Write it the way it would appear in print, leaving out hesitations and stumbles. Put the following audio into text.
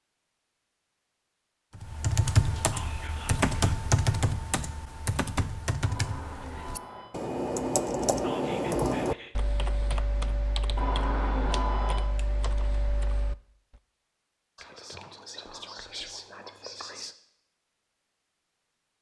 (no speech)